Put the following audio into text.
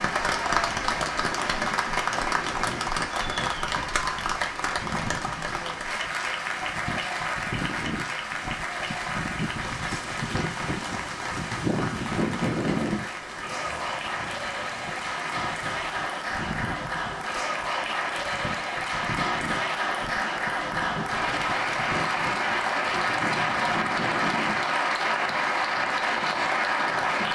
(no speech)